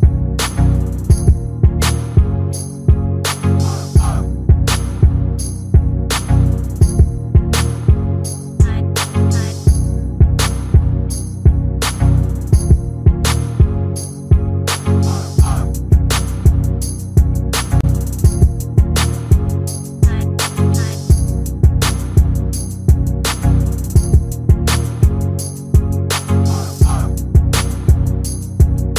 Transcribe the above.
(no speech)